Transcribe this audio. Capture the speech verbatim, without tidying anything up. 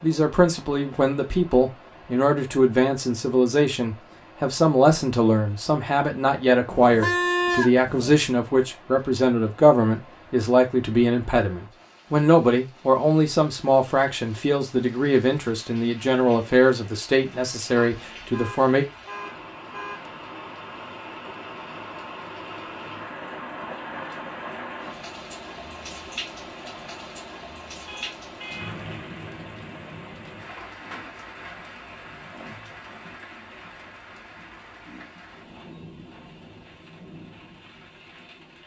These are principally when the people, in order to advance in civilization, have some lesson to learn, some habit not yet acquired, to the acquisition of which representative government is likely to be an impediment. When nobody, or only some small fraction, feels the degree of interest in the general affairs of the state necessary to the formation